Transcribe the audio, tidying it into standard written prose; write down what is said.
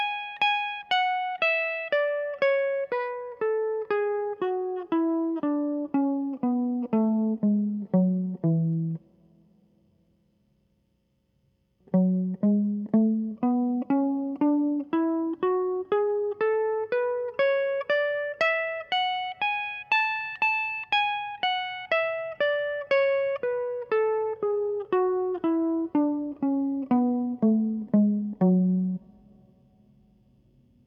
(no speech)